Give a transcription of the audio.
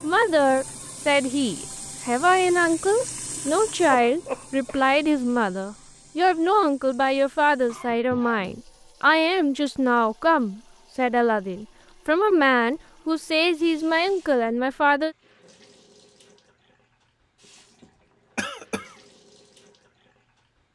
"Mother," said he, "have I an uncle?" "No, child," replied his mother. "You have no uncle by your father's side or mine." "I am just now come," said Aladdin, "from a man who says he is my uncle and my father."